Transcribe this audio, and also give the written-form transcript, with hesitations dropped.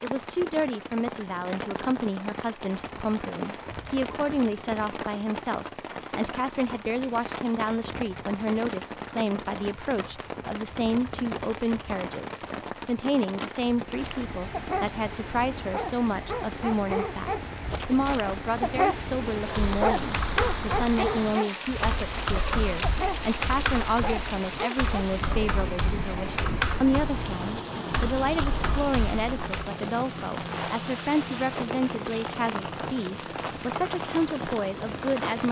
It was too dirty for Mrs. Allen to accompany her husband to the Pump Room. He accordingly set off by himself, and Catherine had barely watched him down the street when her notice was claimed by the approach of the same two open carriages, containing the same three people that had surprised her so much a few mornings back. The morrow brought a very sober-looking morning, the sun making only a few efforts to appear, and Catherine augured from it everything most favourable to her wishes. On the other hand, the delight of exploring an edifice like Udolpho, as her fancy represented Blake Castle to be, was such a counterpoise of good as